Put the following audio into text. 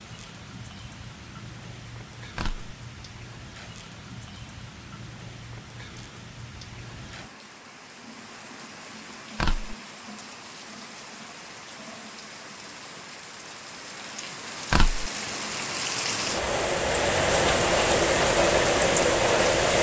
(no speech)